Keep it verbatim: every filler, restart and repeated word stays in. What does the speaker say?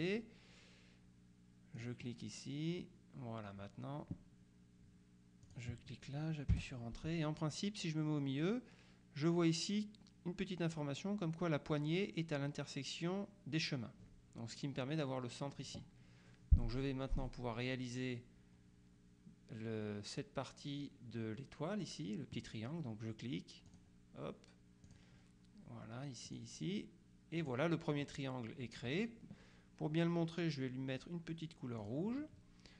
Je clique ici. Voilà, maintenant, je clique là, j'appuie sur Entrée. Et en principe, si je me mets au milieu, je vois ici une petite information comme quoi la poignée est à l'intersection des chemins. Donc, ce qui me permet d'avoir le centre ici. Donc, je vais maintenant pouvoir réaliser le, cette partie de l'étoile ici, le petit triangle. Donc, je clique. Hop. Voilà, ici, ici. Et voilà, le premier triangle est créé. Pour bien le montrer, je vais lui mettre une petite couleur rouge.